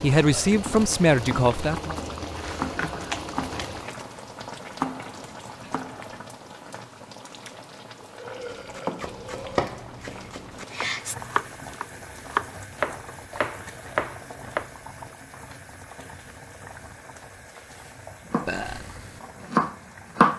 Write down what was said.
He had received from Smerdjikov that